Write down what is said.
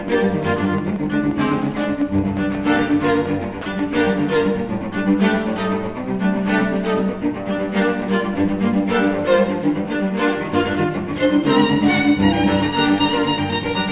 (no speech)